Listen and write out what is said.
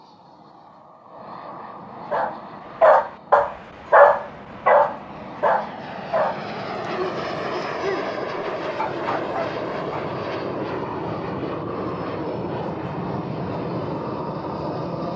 (no speech)